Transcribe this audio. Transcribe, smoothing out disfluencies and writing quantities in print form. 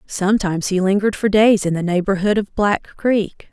Sometimes he lingered for days in the neighborhood of Black Creek.